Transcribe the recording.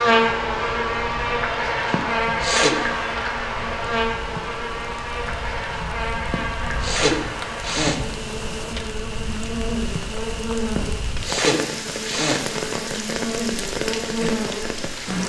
(no speech)